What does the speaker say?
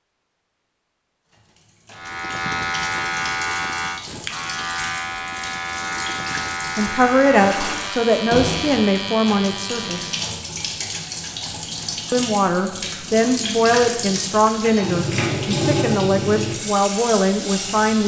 and cover it up so that no skin may form on its surface. In water, then boil it in strong vinegar and thicken the liquid while boiling with fine